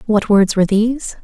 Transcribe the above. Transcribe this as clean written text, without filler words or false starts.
What words were these?